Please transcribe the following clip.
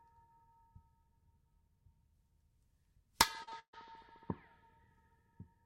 (no speech)